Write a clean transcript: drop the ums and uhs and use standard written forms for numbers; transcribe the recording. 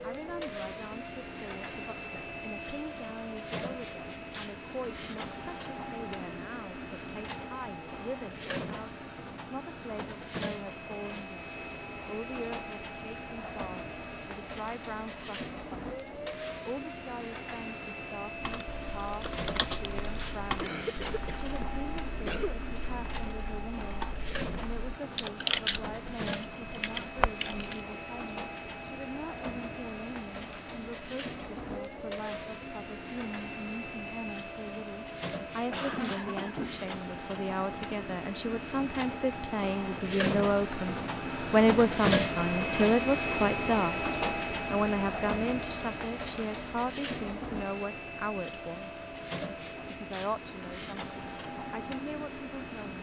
Alejandra danced with Philip the butler in a pink gown with gold lace, and a coif not such as they wear now, but a plait tie with ribbons and tassels. Not a flake of snow had fallen yet. All the earth was caked in fog, with a dry brown crust upon it. All the sky was banked with darkness, harsh, severe, and frowning. He had seen his face as he passed under her window, and it was the face of a bright man who had not heard any evil tidings. She did not even feel lonely, and reproached herself for lack of proper feeling in missing Anna so little. I have listened in the antechamber for the hour together, and she would sometimes sit playing with the window open, when it was summer time, till it was quite dark; and when I have gone in to shut it, she has hardly seemed to know what hour it was, because I ought to know something. I can hear what people tell me.